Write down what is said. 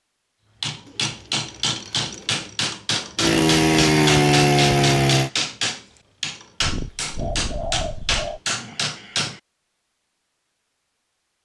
(no speech)